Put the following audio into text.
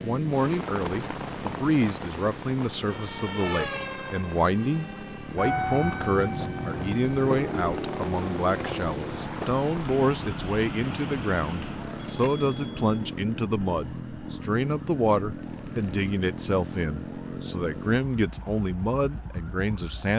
One morning early, a breeze is ruffling the surface of the lake, and winding, white-foamed currents are eating their way out among black shallows. Stone bores its way into the ground, so does it plunge into the mud, stirring up the water and digging itself in, so that Grim gets only mud and grains of sand